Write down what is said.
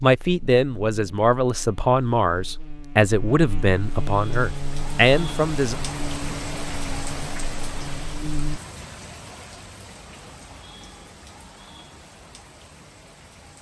My feat then was as marvelous upon Mars as it would have been upon Earth. And from this